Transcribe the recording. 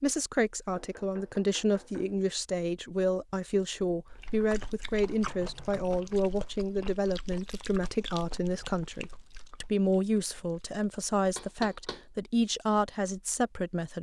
Mrs. Craik's article on the condition of the English stage will, I feel sure, be read with great interest by all who are watching the development of dramatic art in this country. To be more useful, to emphasize the fact that each art has its separate method